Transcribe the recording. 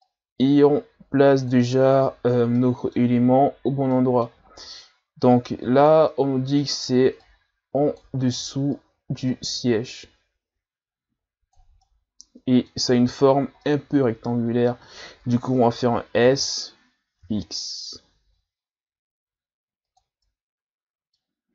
et on place déjà notre élément au bon endroit. Donc là, on nous dit que c'est en dessous du siège. Et ça a une forme un peu rectangulaire. Du coup, on va faire un S, X.